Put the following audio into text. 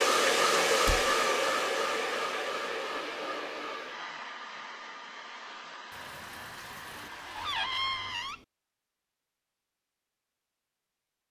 (no speech)